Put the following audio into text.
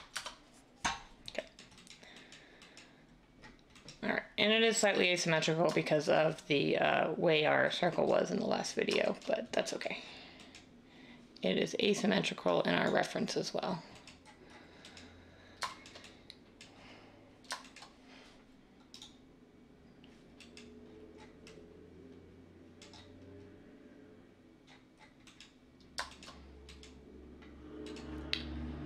Okay. All right, and it is slightly asymmetrical because of the way our circle was in the last video, but that's okay. It is asymmetrical in our reference as well.